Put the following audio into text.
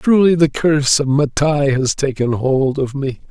Truly the curse of Matai has taken hold of me.